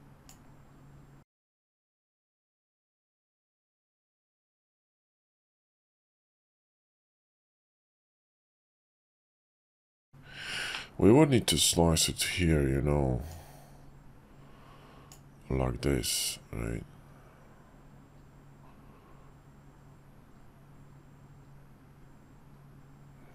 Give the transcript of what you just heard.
We would need to slice it here, you know, like this, right?